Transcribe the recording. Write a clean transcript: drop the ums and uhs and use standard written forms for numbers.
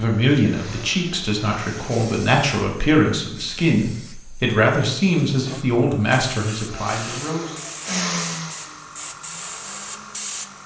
Vermilion of the cheeks does not recall the natural appearance of the skin. It rather seems as if the old master has applied the rose.